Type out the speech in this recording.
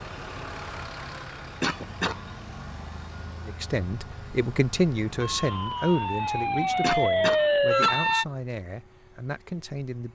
Extent, it would continue to ascend only until it reached a point where the outside air and that contained in the